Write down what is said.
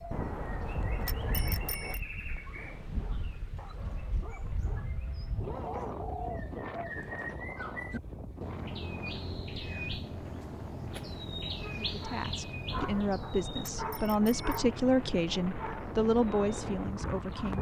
Task to interrupt business, but on this particular occasion, the little boy's feelings overcame